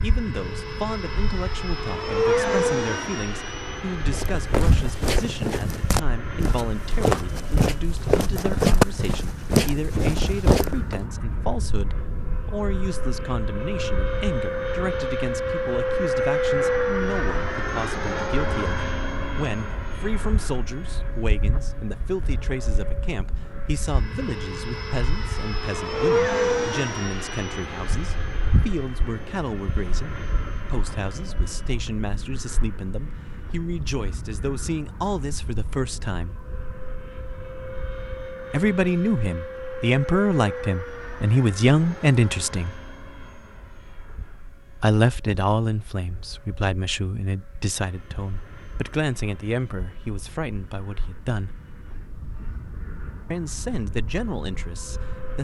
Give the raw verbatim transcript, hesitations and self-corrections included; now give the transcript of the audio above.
even those fond of intellectual talk and of expressing their feelings, who discussed Russia's position at the time, involuntarily introduced into their conversation either a shade of pretense and falsehood, or useless condemnation and anger directed against people accused of actions no one could possibly be guilty of. When, free from soldiers, wagons, and the filthy traces of a camp, he saw villages with peasants and peasant women, gentlemen's country houses, fields where cattle were grazing, post houses with station masters asleep in them, he rejoiced as though seeing all this for the first time. Everybody knew him, the emperor liked him, and he was young and interesting. "I left it all in flames," replied Michaud in a decided tone, but glancing at the emperor, he was frightened by what he had done. Transcend the general interests